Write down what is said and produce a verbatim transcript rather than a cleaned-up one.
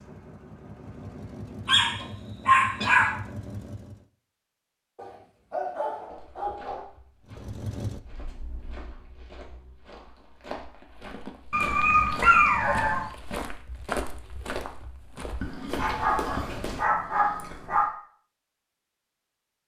(no speech)